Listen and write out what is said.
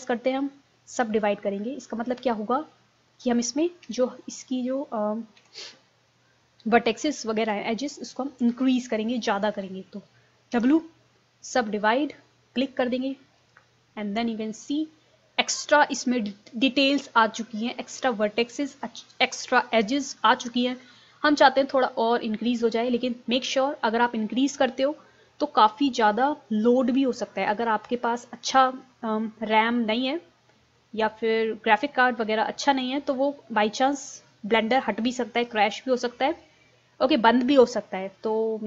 करते हैं हम, सब डिवाइड करेंगे। इसका मतलब क्या होगा कि हम इसमें जो इसकी जो वर्टेक्सेस वगैरह है, एजेस, उसको हम इंक्रीज करेंगे, ज़्यादा करेंगे। तो W सब डिवाइड क्लिक कर देंगे and then you can see extra इसमें डिटेल्स आ चुकी हैं, एक्स्ट्रा वर्टेक्सेस, एक्स्ट्रा एजेस आ चुकी हैं। हम चाहते हैं थोड़ा और इंक्रीज हो जाए, लेकिन मेक श्योर अगर आप इंक्रीज करते हो तो काफ़ी ज़्यादा लोड भी हो सकता है। अगर आपके पास अच्छा रैम नहीं है या फिर ग्राफिक कार्ड वगैरह अच्छा नहीं है तो वो बाई चांस ब्लेंडर हट भी सकता है, क्रैश भी हो सकता है, ओके, बंद भी हो सकता है। तो